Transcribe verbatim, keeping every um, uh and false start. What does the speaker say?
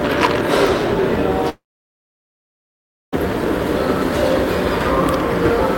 (no speech)